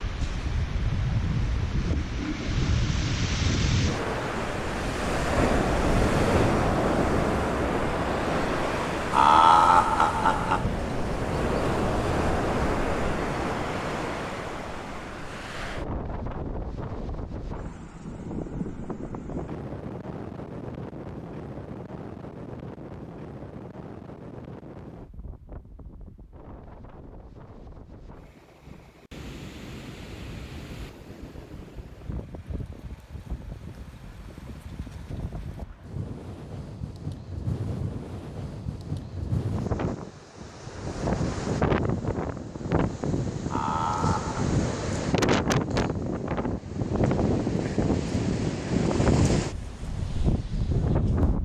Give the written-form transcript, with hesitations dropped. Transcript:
(no speech)